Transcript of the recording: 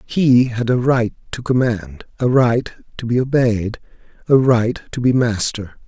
He had a right to command, a right to be obeyed, a right to be master.